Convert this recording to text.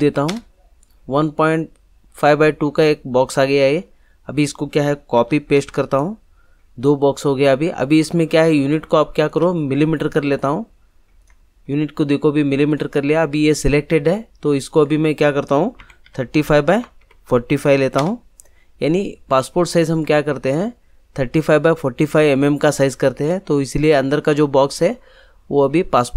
देता हूँ। 1.5/2 का एक बॉक्स आ गया है। अभी इसको क्या है कॉपी पेस्ट करता हूँ। 2 बॉक्स हो गया। अभी इसमें क्या है यूनिट को आप क्या करो मिलीमीटर कर लेता हूँ। यूनिट को देखो अभी मिलीमीटर कर लिया। अभी ये सिलेक्टेड है तो इसको अभी मैं क्या करता हूँ 35/45 लेता हूँ। यानी पासपोर्ट साइज हम क्या करते हैं 35/45 mm का साइज करते हैं। तो इसलिए अंदर का जो बॉक्स है वो अभी पासपोर्ट